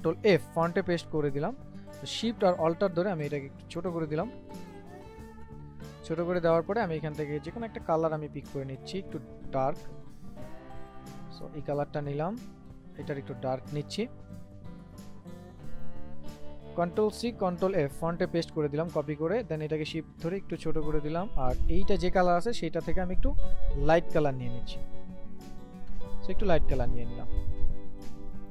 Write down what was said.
Control F ফন্টে paste করে দিলাম। Shift আর alter ধরে আমি এটাকে একটু ছোট করে দিলাম। ছোট করে দেওয়ার পরে আমি এখান থেকে যে কোনো একটা কালার আমি পিক করে নিচ্ছি, একটু ডার্ক। সো এই কালারটা নিলাম, এটার একটু ডার্ক নিচ্ছি। কন্ট্রোল সি কন্ট্রোল এফ ফন্টে পেস্ট করে দিলাম কপি করে, দেন এটাকে শিফট ধরে একটু ছোট করে দিলাম। আর এইটা যে কালার আছে সেইটা থেকে আমি একটু লাইট কালার নিয়ে নিচ্ছি। সো একটু লাইট কালার নিয়ে নিলাম।